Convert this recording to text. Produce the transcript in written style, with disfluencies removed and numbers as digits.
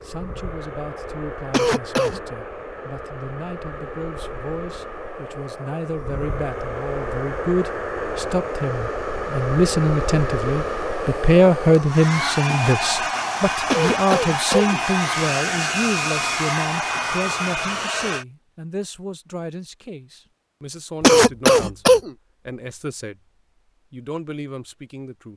Sancho was about to reply to his master, but the Knight of the Grove's voice, which was neither very bad nor very good, stopped him, and listening attentively, the pair heard him sing this: "But the art of saying things well is useless to a man who has nothing to say." And this was Dryden's case. Mrs. Saunders did not answer, and Esther said, "You don't believe I'm speaking the truth."